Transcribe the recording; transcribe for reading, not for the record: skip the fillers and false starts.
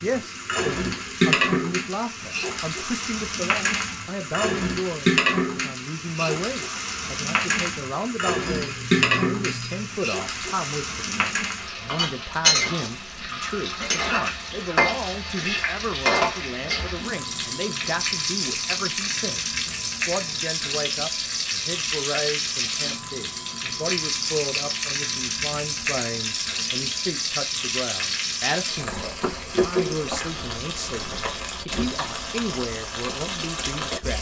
Yes, I'm speaking with laughter. I'm twisting with delight. I abound in joy. I'm losing my way. I can have to take a roundabout way. I'm this 10-footer. I'm whispering. I wanted to tag him. True. It's not. They belong to whoever runs the land or the ring, and they've got to do whatever he says. The squad began to wake up. The heads were raised from Camp Big. His body was curled up under the flying flames, and his feet touched the ground. Addison, I were sleeping and sleeping. If you are anywhere where it won't be for you to track,